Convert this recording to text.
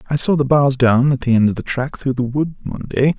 I saw the bars down at the end of the track through the wood one day,